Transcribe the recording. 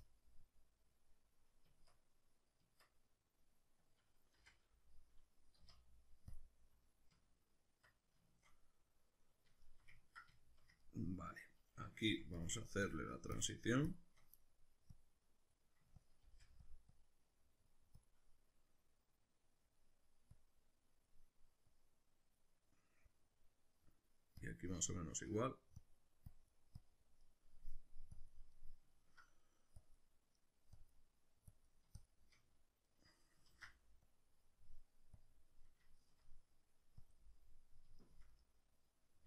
Vale, aquí vamos a hacerle la transición. Y aquí más o menos igual.